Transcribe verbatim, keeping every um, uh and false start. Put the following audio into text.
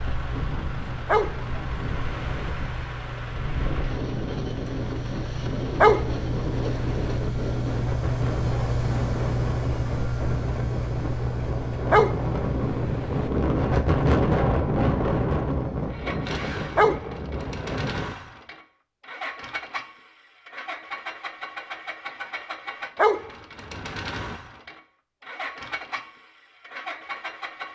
(no speech)